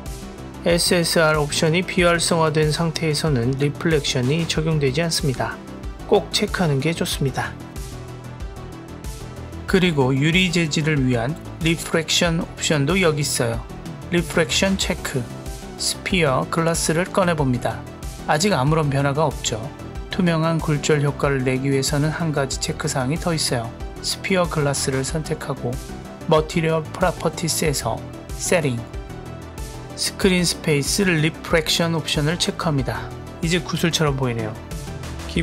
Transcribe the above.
SSR 옵션이 비활성화된 상태에서는 리플렉션이 적용되지 않습니다. 꼭 체크하는 게 좋습니다. 그리고 유리 재질을 위한 리프렉션 옵션도 여기 있어요. 리프렉션 체크. 스피어 글라스를 꺼내봅니다. 아직 아무런 변화가 없죠. 투명한 굴절 효과를 내기 위해서는 한 가지 체크사항이 더 있어요. 스피어 글라스를 선택하고 머티리얼 프로퍼티스에서 세팅, 스크린 스페이스 리프렉션 옵션을 체크합니다. 이제 구슬처럼 보이네요.